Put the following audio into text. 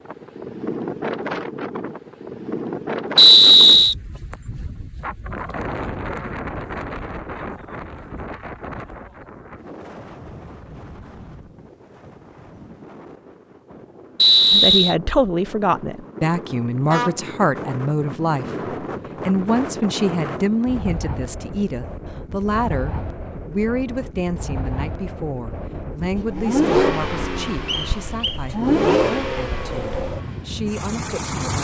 That he had totally forgotten it. Vacuum in Margaret's heart and mode of life. And once when she had dimly hinted this to Edith, the latter, wearied with dancing the night before, languidly stroked Margaret's cheek as she sat by her in a quiet attitude, she on a footstool